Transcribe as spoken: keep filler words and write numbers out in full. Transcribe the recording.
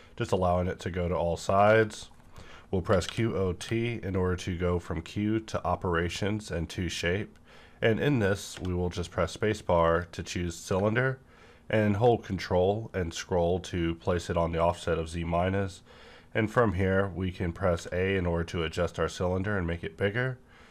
just allowing it to go to all sides. We'll press Q O T in order to go from Q to operations and to shape. And in this, we will just press spacebar to choose cylinder and hold control and scroll to place it on the offset of Z minus. And from here, we can press A in order to adjust our cylinder and make it bigger.